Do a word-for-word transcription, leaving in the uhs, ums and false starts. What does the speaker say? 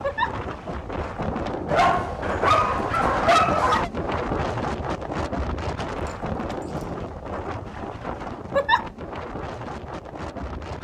(no speech)